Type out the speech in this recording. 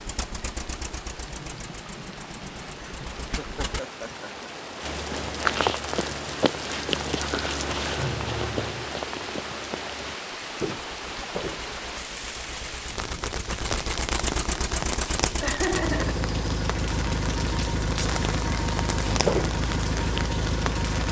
(no speech)